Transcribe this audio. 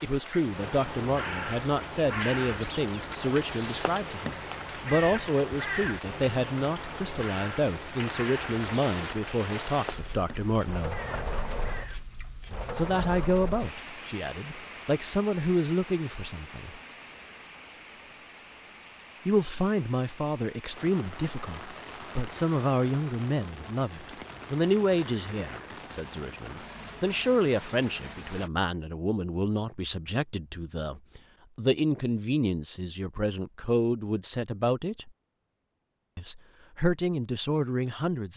It was true that Dr. Martin had not said many of the things Sir Richmond described to him, but also it was true that they had not crystallized out in Sir Richmond's mind before his talks with Dr. Martineau. "So that I go about," she added, "like someone who is looking for something. You will find my father extremely difficult, but some of our younger men would love it." "When the new age is here," said Sir Richmond, "then surely a friendship between a man and a woman will not be subjected to the inconveniences your present code would set about it?" "Hurting and disordering hundreds